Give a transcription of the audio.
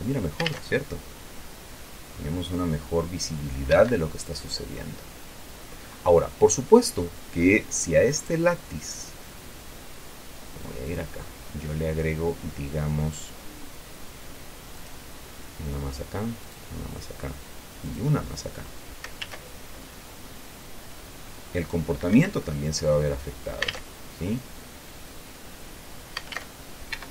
mira mejor, ¿cierto? Tenemos una mejor visibilidad de lo que está sucediendo. Ahora, por supuesto que si a este látiz, voy a ir acá, yo le agrego, digamos, una más acá y una más acá, el comportamiento también se va a ver afectado, ¿sí?